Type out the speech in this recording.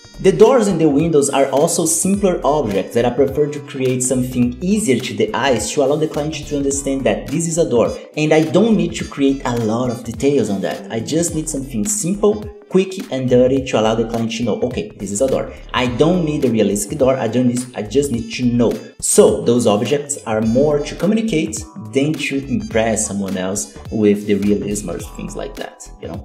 The doors and the windows are also simpler objects that I prefer to create something easier to the eyes to allow the client to understand that this is a door, and I don't need to create a lot of details on that. I just need something simple, quick and dirty to allow the client to know, okay, this is a door. I don't need a realistic door, I just need to know. So those objects are more to communicate than to impress someone else with the realism or things like that, you know.